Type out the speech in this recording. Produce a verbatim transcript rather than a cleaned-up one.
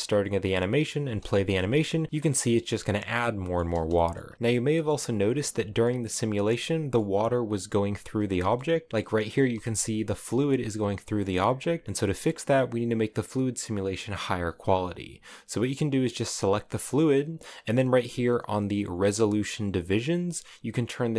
starting of the animation and play the animation, you can see it's just going to add more and more water. Now you may have also noticed that during the simulation, the water was going through the object. Like right here, you can see the fluid is going through the object. And so to fix that, we need to make the fluid simulation higher quality. So what you can do is just select the fluid, and then right here on the resolution divisions, you can turn